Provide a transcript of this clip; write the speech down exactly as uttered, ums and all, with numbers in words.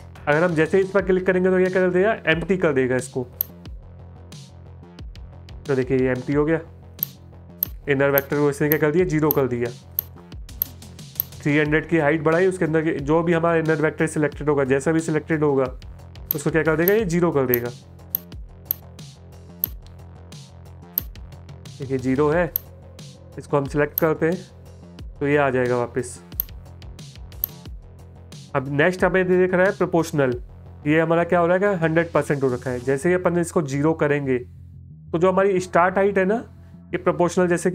अगर हम जैसे इस पर क्लिक करेंगे तो ये कर देगा, एम्प्टी कर देगा इसको। तो देखिए ये एम्प्टी हो गया। इनर वेक्टर को इसने क्या कर दिया, जीरो कर दिया। तीन सौ की हाइट बढ़ाई, उसके अंदर के जो भी हमारा इनर वेक्टर सिलेक्टेड होगा, जैसा भी सिलेक्टेड होगा उसको क्या कर देगा, ये जीरो कर देगा। देखिए जीरो है, इसको हम सिलेक्ट करते हैं तो ये आ जाएगा वापस। अब नेक्स्ट हमें देख रहा है प्रोपोर्शनल। ये हमारा क्या हो रहा है, हंड्रेड परसेंट हो रखा है। जैसे ही अपन इसको जीरो करेंगे तो जो हमारी स्टार्ट हाइट है ना, ये प्रोपोर्शनल जैसे